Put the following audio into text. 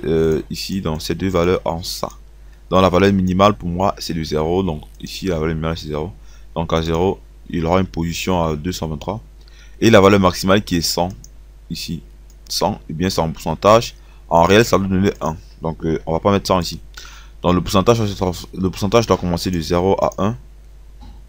ici, donc ces deux valeurs en ça. Donc la valeur minimale pour moi c'est le 0, donc ici la valeur minimale c'est 0. Donc à 0, il aura une position à 223. Et la valeur maximale qui est 100, ici, 100, et bien c'est en pourcentage. En réel ça doit donner 1. Donc on va pas mettre 100 ici. Donc le pourcentage doit commencer de 0 à 1.